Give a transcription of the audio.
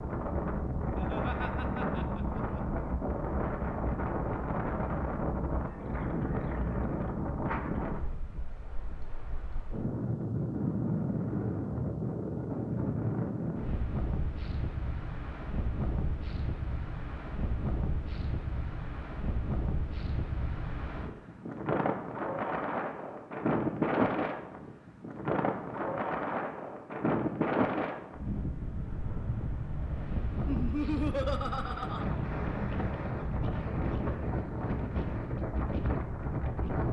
(no speech)